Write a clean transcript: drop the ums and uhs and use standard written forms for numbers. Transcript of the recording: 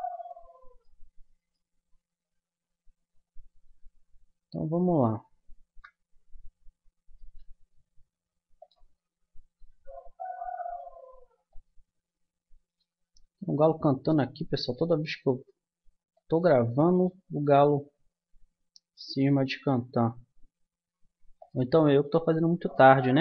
Então vamos lá. O galo cantando aqui, pessoal. Toda vez que eu tô gravando, o galo cisma de cantar. Ou então eu que tô fazendo muito tarde, né?